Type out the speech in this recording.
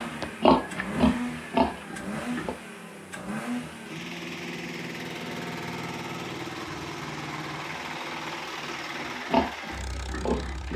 (no speech)